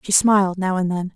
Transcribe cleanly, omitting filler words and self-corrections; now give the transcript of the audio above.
She smiled now and then.